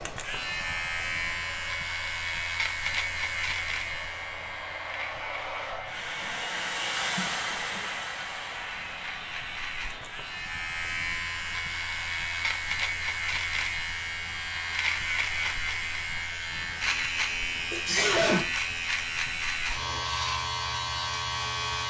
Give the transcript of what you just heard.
(no speech)